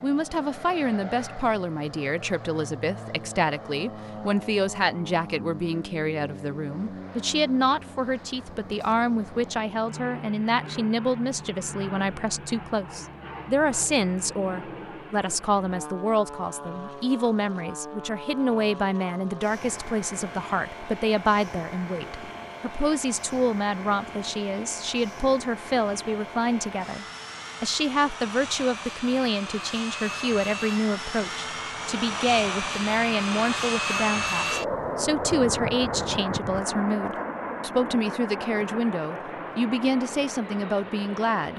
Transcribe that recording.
"We must have a fire in the best parlor, my dear," chirped Elizabeth, ecstatically, when Theo's hat and jacket were being carried out of the room. But she had naught for her teeth but the arm with which I held her, and in that she nibbled mischievously when I pressed too close. There are sins, or let us call them as the world calls them, evil memories, which are hidden away by man in the darkest places of the heart, but they abide there and wait. Her Posy's tool, mad romp that she is, she had pulled her fill as we reclined together. As she hath the virtue of the chameleon to change her hue at every new approach, to be gay with the merry and mournful with the downcast, so too is her age changeable as her mood. "Spoke to me through the carriage window. You began to say something about being glad.